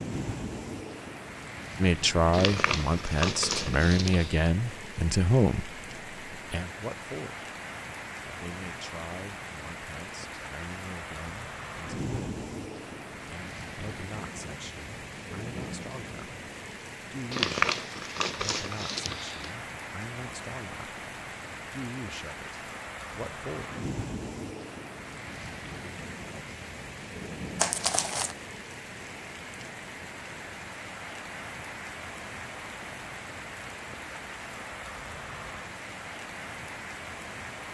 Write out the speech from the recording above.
May try a month hence to marry me again, and to whom? And what for? That they may try a month hence to marry me again, and to whom? And I cannot, said she, I am not strong enough. Do you, I cannot, said she, I am not strong enough. Do you shove it? What for?